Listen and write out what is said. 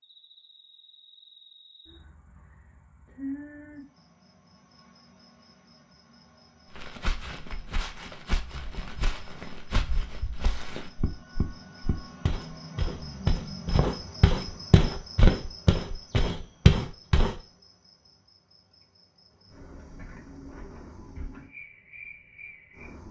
(no speech)